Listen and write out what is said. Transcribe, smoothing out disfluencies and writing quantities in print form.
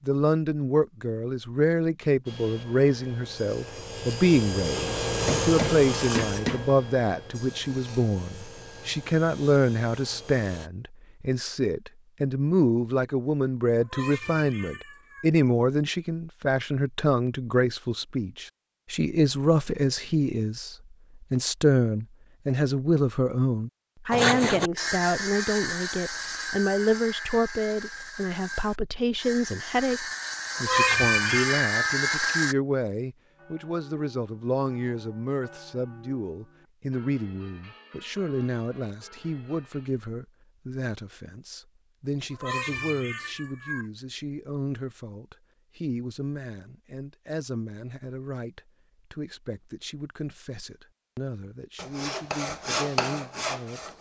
The London work girl is rarely capable of raising herself, or being raised, to a place in life above that to which she was born. She cannot learn how to stand and sit and move like a woman bred to refinement, any more than she can fashion her tongue to graceful speech. She is rough as he is, and stern, and has a will of her own. I am getting stout, and I don't like it, and my liver's torpid, and I have palpitations and headaches. Mr. Quarmby laughed in a peculiar way, which was the result of long years of mirth subdual in the reading room. But surely now at last he would forgive her that offence. Then she thought of the words she would use as she owned her fault. He was a man, and as a man had a right to expect that she would confess it. Another, that she should be again